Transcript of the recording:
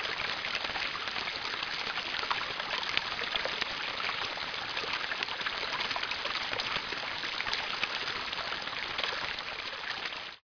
(no speech)